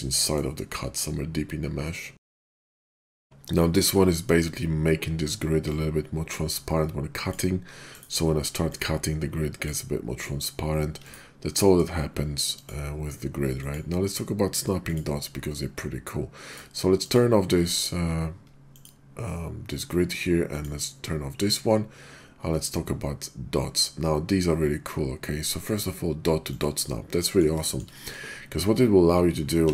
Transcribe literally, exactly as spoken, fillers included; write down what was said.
inside of the cut, somewhere deep in the mesh. Now this one is basically making this grid a little bit more transparent when cutting. So when I start cutting, the grid gets a bit more transparent. That's all that happens uh, with the grid, right? Now let's talk about snapping dots because they're pretty cool. So let's turn off this uh, um, this grid here, and let's turn off this one. And let's talk about dots. Now these are really cool. Okay, so first of all, dot to dot snap. That's really awesome because what it will allow you to do